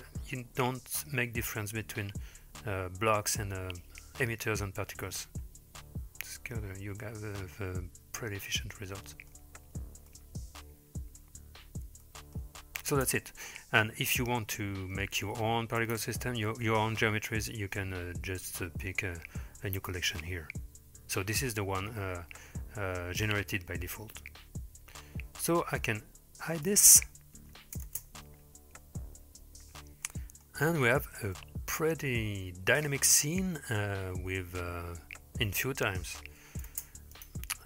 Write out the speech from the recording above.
you don't make difference between blocks and emitters and particles. You get pretty efficient results. So that's it. And if you want to make your own particle system, your own geometries, you can just pick a new collection here. So this is the one generated by default. So I can hide this, and we have a pretty dynamic scene with in few times.